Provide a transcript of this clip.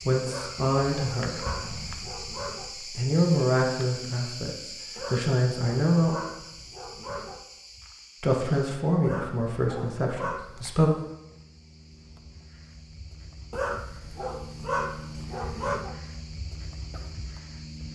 what's on her. And your miraculous aspects, the shines, are now doth transform you from our first conceptions. Spoke.